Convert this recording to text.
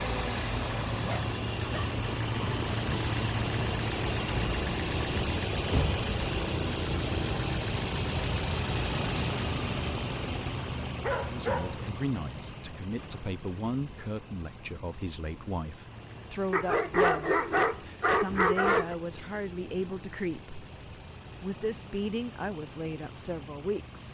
Resolved every night to commit to paper one curtain lecture of his late wife. Throw that blood. Some days I was hardly able to creep. With this beating, I was laid up several weeks.